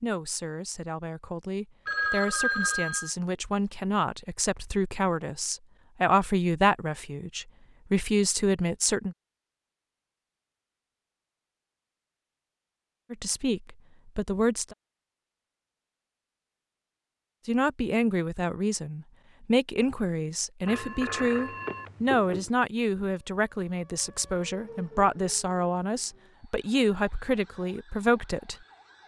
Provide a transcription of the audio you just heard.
"No, sir," said Albert coldly. "There are circumstances in which one cannot, except through cowardice. I offer you that refuge. Refuse to admit certain to speak, but the words do not be angry without reason. Make inquiries, and if it be true, no, it is not you who have directly made this exposure and brought this sorrow on us, but you hypocritically provoked it.